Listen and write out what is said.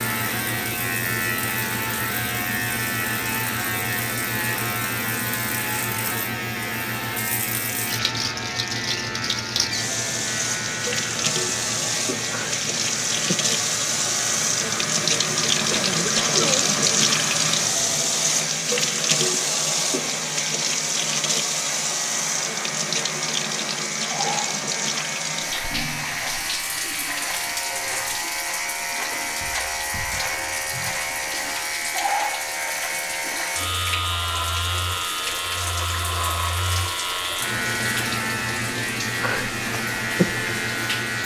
(no speech)